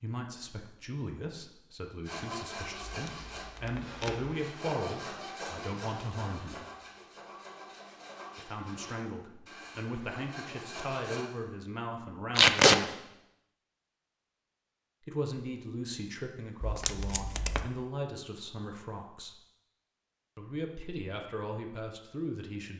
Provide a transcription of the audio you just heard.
You might suspect Julius, said Lucy suspiciously, and although we have quarrelled, I don't want to harm him. They found him strangled, and with the handkerchiefs tied over his mouth and round his ear. It was indeed Lucy tripping across the lawn in the lightest of summer frocks. It would be a pity after all he passed through that he should